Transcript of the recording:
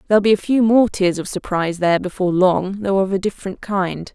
There'll be a few more tears of surprise there before long, though of a different kind.